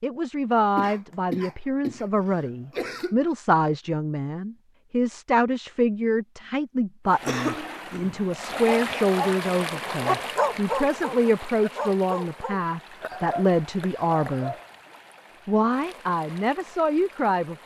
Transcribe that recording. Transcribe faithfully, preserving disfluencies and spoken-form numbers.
It was revived by the appearance of a ruddy, middle-sized young man, his stoutish figure tightly buttoned into a square-shouldered overcoat, who presently approached along the path that led to the arbor. "Why, I never saw you cry before,"